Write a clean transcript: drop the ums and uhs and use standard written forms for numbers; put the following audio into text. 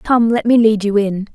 Come, let me lead you in.